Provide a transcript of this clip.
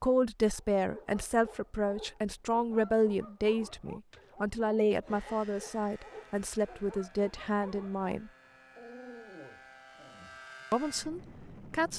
Cold despair and self-reproach and strong rebellion dazed me until I lay at my father's side and slept with his dead hand in mine. Robinson, cats